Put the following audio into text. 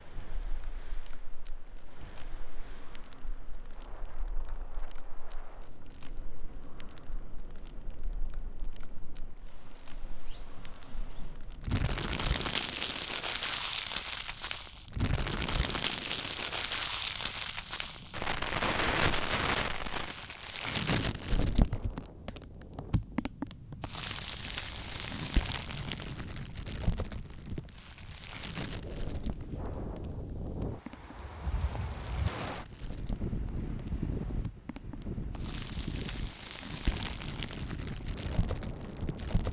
(no speech)